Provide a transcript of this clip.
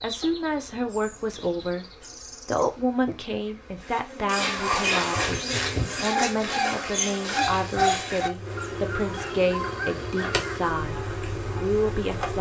As soon as her work was over, the old woman came and sat down with her lodgers. On the mention of the name Ivory City, the prince gave a deep sigh. "We will be exiled